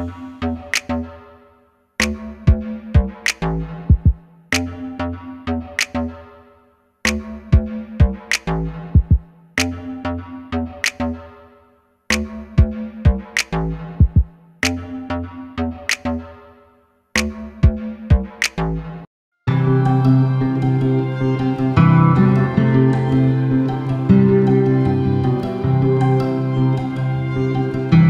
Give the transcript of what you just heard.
(no speech)